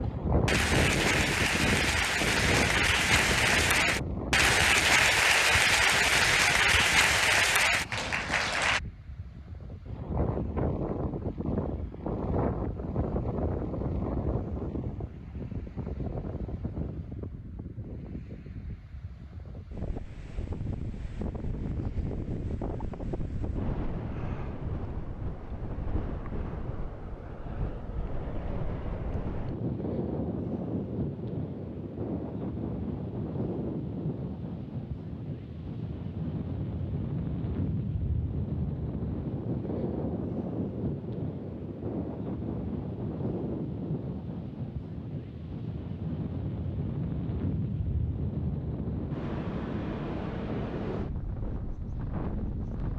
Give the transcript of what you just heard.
(no speech)